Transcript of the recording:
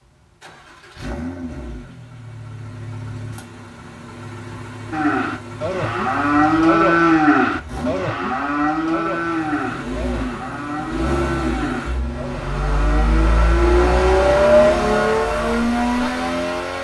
(no speech)